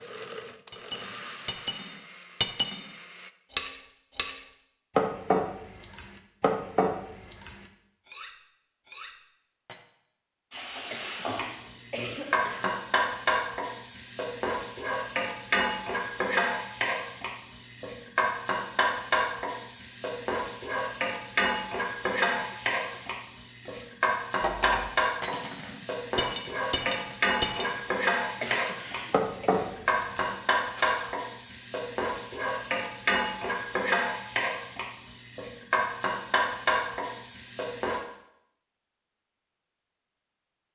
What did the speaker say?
(no speech)